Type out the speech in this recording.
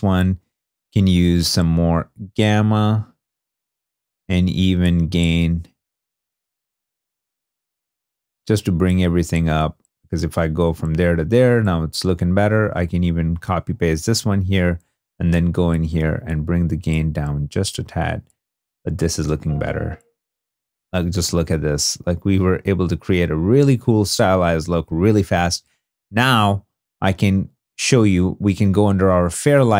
one can use some more gamma and even gain just to bring everything up. Because if I go from there to there, now it's looking better. I can even copy paste this one here and then go in here and bring the gain down just a tad. But this is looking better. Like, just look at this. Like, we were able to create a really cool stylized look really fast. Now I can show you, we can go under our Fairlight